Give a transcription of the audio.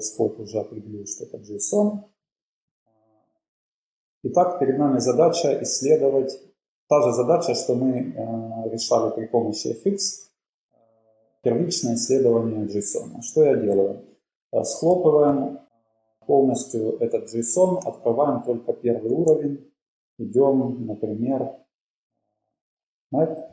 Спот уже определил, что это JSON. Итак, перед нами задача исследовать, та же задача, что мы решали при помощи fx, первичное исследование JSON. Что я делаю? Схлопываем полностью этот JSON, открываем только первый уровень, идем, например, map,